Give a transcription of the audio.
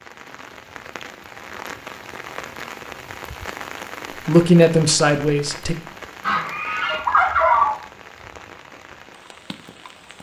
Looking at them sideways,